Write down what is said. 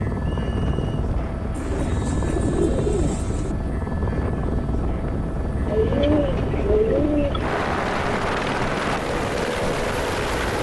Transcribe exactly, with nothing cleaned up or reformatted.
(no speech)